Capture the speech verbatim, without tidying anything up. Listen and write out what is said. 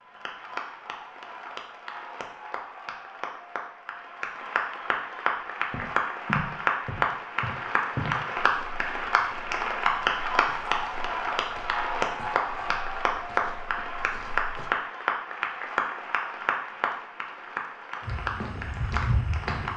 (no speech)